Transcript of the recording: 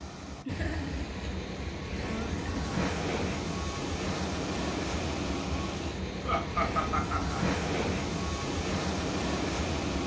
(no speech)